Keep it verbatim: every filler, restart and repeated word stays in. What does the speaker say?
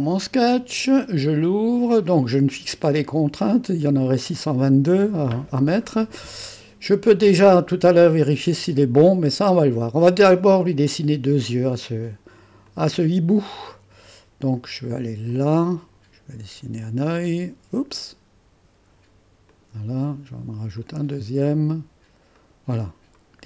Mon sketch, je l'ouvre, donc je ne fixe pas les contraintes, il y en aurait six cent vingt-deux à, à mettre. Je peux déjà tout à l'heure vérifier s'il est bon, mais ça on va le voir. On va d'abord lui dessiner deux yeux à ce, à ce hibou. Donc je vais aller là, je vais dessiner un œil, oups. Voilà, je vais en rajouter un deuxième, voilà.